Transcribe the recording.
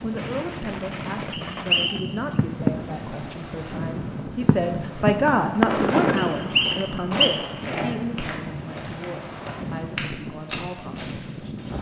When the Earl of Pembroke asked him whether he would not give way on that question for a time, he said, "By God, not for 1 hour," and upon this, he and the Cabinet went to war, the eyes of the people on all possible occasions.